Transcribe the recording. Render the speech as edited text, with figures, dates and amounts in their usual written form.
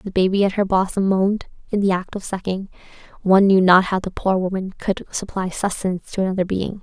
the baby at her bosom moaned in the act of sucking. One knew not how the poor woman could supply sustenance to another being.